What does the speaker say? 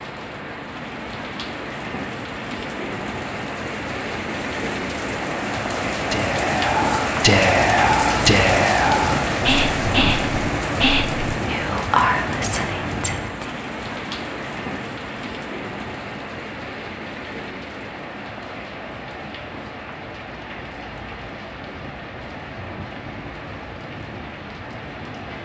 You are listening to